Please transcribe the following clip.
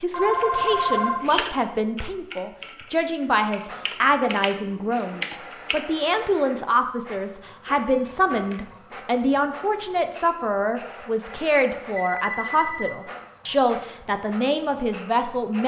His recitation must have been painful, judging by his agonizing groans, but the ambulance officers had been summoned, and the unfortunate sufferer was cared for at the hospital, so that the name of his vessel